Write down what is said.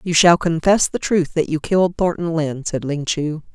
"You shall confess the truth that you killed Thornton Lyne," said Ling Chu.